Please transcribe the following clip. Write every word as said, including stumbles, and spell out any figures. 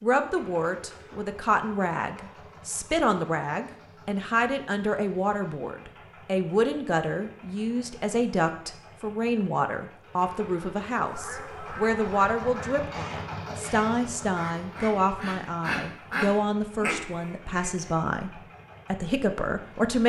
Rub the wart with a cotton rag, spit on the rag, and hide it under a water board, a wooden gutter used as a duct for rainwater off the roof of a house, where the water will drip on it. Sty, sty, go off my eye, go on the first one that passes by. At the hiccuper, or to make